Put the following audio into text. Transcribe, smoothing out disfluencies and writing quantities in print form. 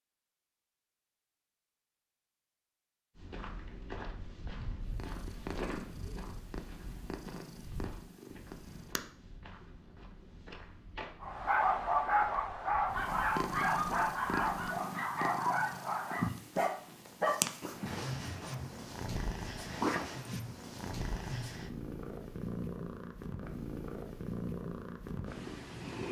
(no speech)